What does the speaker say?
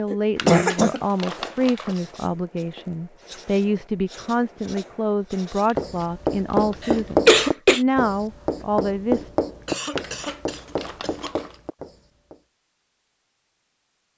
lately were almost free from this obligation. They used to be constantly clothed in broadcloth in all seasons, but now, although this